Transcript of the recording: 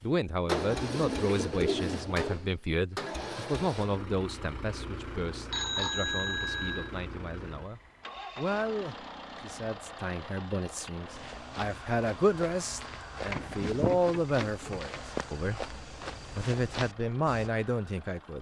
The wind, however, did not grow as boisterous as might have been feared. It was not one of those tempests which burst and rush on with a speed of 90 miles an hour. "Well," she said, tying her bonnet strings, "I've had a good rest and feel all the better for it." "Over." "But if it had been mine, I don't think I could."